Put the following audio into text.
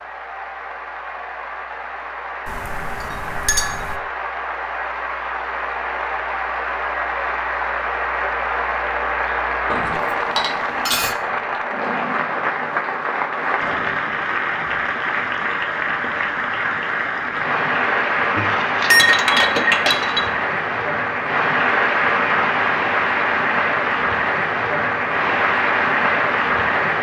(no speech)